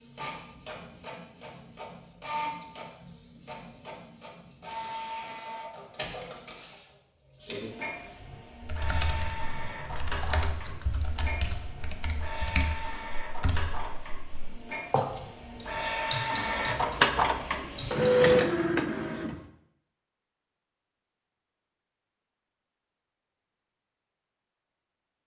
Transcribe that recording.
(no speech)